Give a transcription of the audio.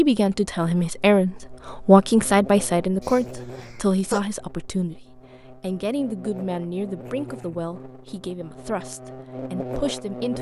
He began to tell him his errands, walking side by side in the court, till he saw his opportunity, and getting the good man near the brink of the well, he gave him a thrust, and pushed him into